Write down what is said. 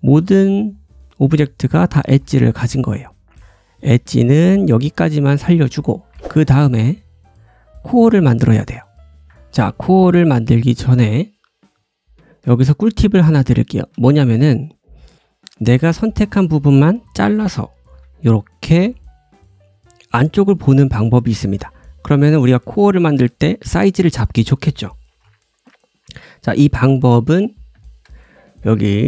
모든 오브젝트가 다 엣지를 가진 거예요. 엣지는 여기까지만 살려주고 그 다음에 코어를 만들어야 돼요. 자, 코어를 만들기 전에 여기서 꿀팁을 하나 드릴게요. 뭐냐면은 내가 선택한 부분만 잘라서 이렇게 안쪽을 보는 방법이 있습니다. 그러면 우리가 코어를 만들 때 사이즈를 잡기 좋겠죠. 자, 이 방법은 여기